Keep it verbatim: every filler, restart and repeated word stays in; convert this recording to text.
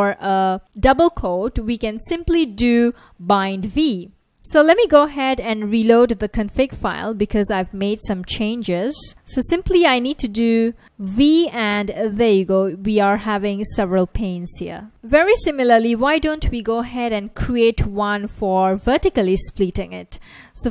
For a double quote, we can simply do bind v. So let me go ahead and reload the config file because I've made some changes. So simply I need to do v, and there you go. We are having several panes here. Very similarly, why don't we go ahead and create one for vertically splitting it? So